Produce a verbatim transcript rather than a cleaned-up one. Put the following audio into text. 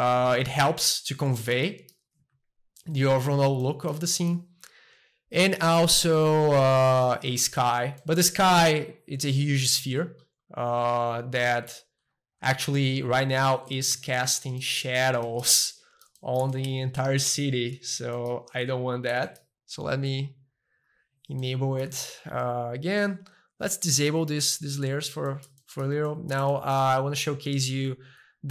Uh, it helps to convey the overall look of the scene. And also uh, a sky, but the sky, it's a huge sphere uh, that actually right now is casting shadows on the entire city. So I don't want that. So let me enable it uh, again. Let's disable this, these layers for, for a little. Now uh, I want to showcase you